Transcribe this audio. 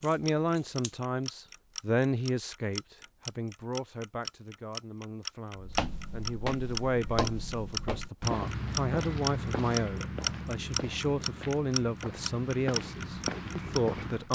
Write me a line sometimes." Then he escaped, having brought her back to the garden among the flowers, and he wandered away by himself across the park. "If I had a wife of my own, I should be sure to fall in love with somebody else's." He thought that